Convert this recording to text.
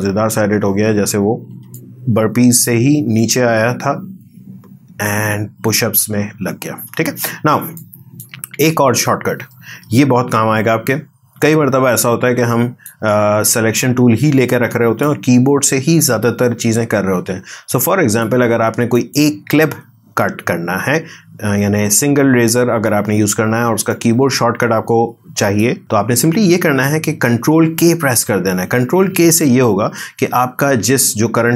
मज़ेदार सा एडिट हो गया है, जैसे वो बर्पीज से ही नीचे आया था एंड पुशअप्स में लग गया। ठीक है, नाउ एक और शॉर्टकट, ये बहुत काम आएगा आपके। कई मरतबा ऐसा होता है कि हम सिलेक्शन टूल ही लेकर रख रहे होते हैं और कीबोर्ड से ही ज़्यादातर चीज़ें कर रहे होते हैं। सो फॉर एग्जांपल, अगर आपने कोई एक क्लिप कट करना है, यानी सिंगल रेजर अगर आपने यूज़ करना है और उसका कीबोर्ड शॉर्टकट आपको चाहिए, तो आपने सिंपली ये करना है कि Ctrl K प्रेस कर देना है। Ctrl K से ये होगा कि आपका जो करंट